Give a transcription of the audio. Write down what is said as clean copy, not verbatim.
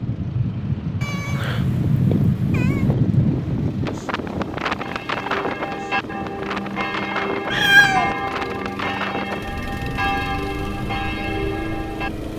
(no speech)